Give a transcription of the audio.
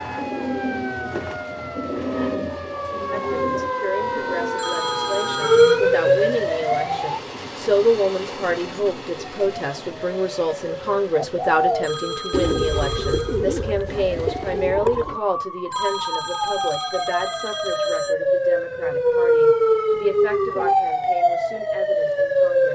Active in securing progressive legislation without winning the election, so the Woman's Party hoped its protest would bring results in Congress without attempting to win the election. This campaign was primarily to call to the attention of the public the bad suffrage record of the Democratic Party. The effect of our campaign was soon evident in Congress.